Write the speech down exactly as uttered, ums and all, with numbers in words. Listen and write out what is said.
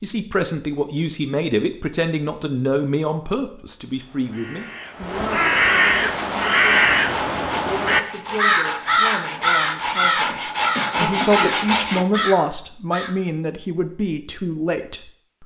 You see presently what use he made of it, pretending not to know me on purpose, to be free with me. He felt that each moment lost might mean that he would be too late.